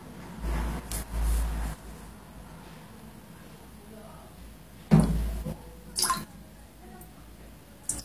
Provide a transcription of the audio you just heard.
(no speech)